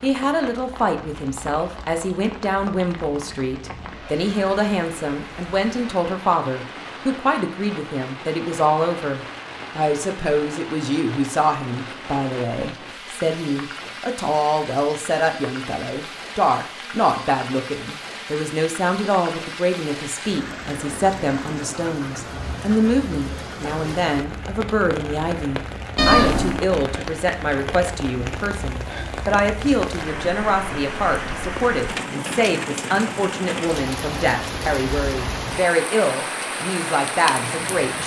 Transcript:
He had a little fight with himself as he went down Wimpole Street. Then he hailed a hansom and went and told her father, who quite agreed with him that it was all over. "I suppose it was you who saw him, by the way," said he. "A tall, well-set-up young fellow, dark, not bad-looking." There was no sound at all but the grating of his feet as he set them on the stones, and the movement, now and then, of a bird in the ivy. "I am too ill to present my request to you in person, but I appeal to your generosity of heart to support it and save this unfortunate woman from death." Harry worried. "Very ill? News like that is a great